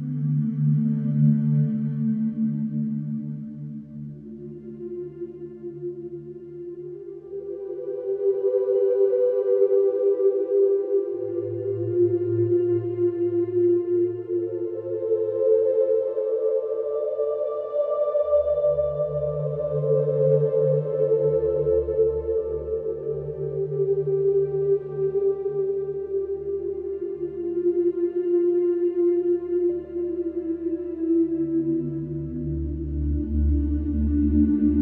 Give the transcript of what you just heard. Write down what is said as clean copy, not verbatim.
(no speech)